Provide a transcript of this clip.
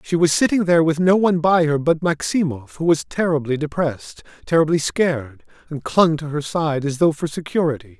She was sitting there with no one by her but Maximov, who was terribly depressed, terribly scared, and clung to her side as though for security.